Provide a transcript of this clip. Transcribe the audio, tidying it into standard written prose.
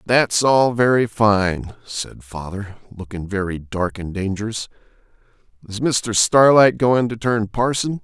"That's all very fine," said Father, looking very dark and dangerous. "Is Mr. Starlight going to turn parson?"